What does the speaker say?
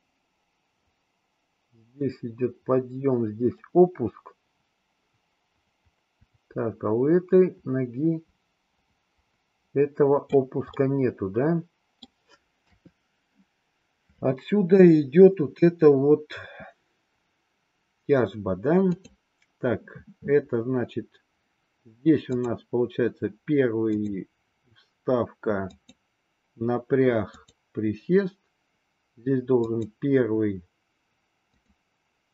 Здесь идет подъем, здесь опуск. Так, а у этой ноги этого опуска нету, да? Отсюда идет вот это вот тяжба, да? Так, это значит, здесь у нас получается первый вставка, напряг, присест. Здесь должен первый